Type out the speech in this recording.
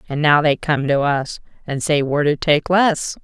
And now they come to us and say we're to take less.